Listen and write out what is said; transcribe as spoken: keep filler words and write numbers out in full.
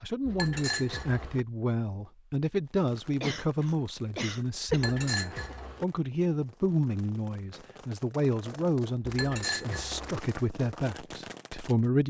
I shouldn't wonder if this acted well, and if it does we will cover more sledges in a similar manner. One could hear the booming noise as the whales rose under the ice and struck it with their backs. For Meridian